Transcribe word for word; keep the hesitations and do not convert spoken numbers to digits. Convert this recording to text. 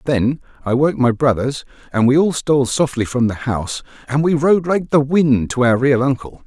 Then I woke my brothers, and we all stole softly from the house, and we rode like the wind to our real uncle.